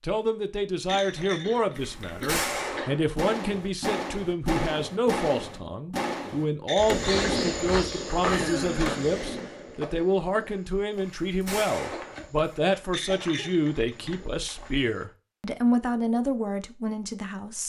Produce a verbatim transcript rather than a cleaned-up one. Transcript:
Tell them that they desire to hear more of this matter, and if one can be sent to them who has no false tongue, who in all things fulfills the promises of his lips, that they will hearken to him and treat him well, but that for such as you they keep a spear. And without another word went into the house.